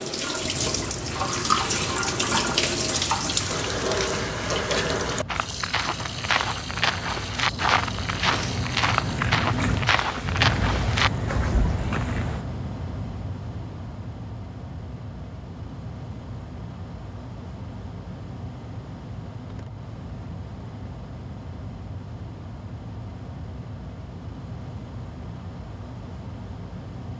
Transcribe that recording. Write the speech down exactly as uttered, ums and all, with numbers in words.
(no speech)